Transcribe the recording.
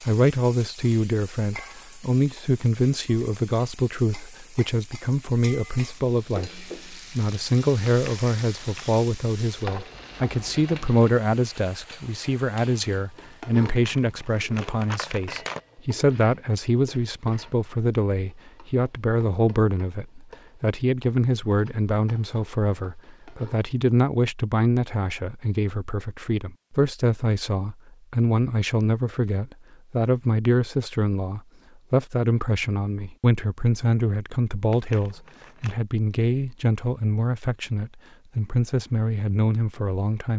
I write all this to you, dear friend, only to convince you of the gospel truth, which has become for me a principle of life. Not a single hair of our heads will fall without his will. I could see the promoter at his desk, receiver at his ear, an impatient expression upon his face. He said that, as he was responsible for the delay, he ought to bear the whole burden of it, that he had given his word and bound himself forever, but that he did not wish to bind Natasha and gave her perfect freedom. First death I saw, and one I shall never forget, that of my dear sister-in-law, left that impression on me. Winter, Prince Andrew had come to Bald Hills, and had been gay, gentle, and more affectionate than Princess Mary had known him for a long time.